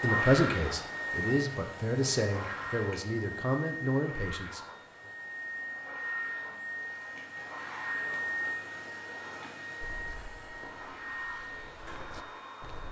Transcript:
In the present case, it is but fair to say there was neither comment nor impatience.